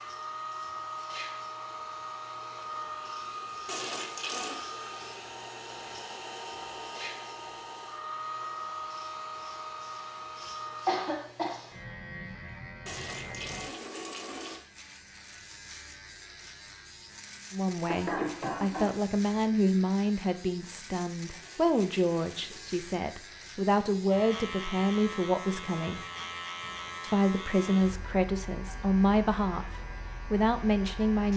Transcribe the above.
One way, I felt like a man whose mind had been stunned. "Well, George," she said, without a word to prepare me for what was coming. "File the prisoner's creditors on my behalf, without mentioning my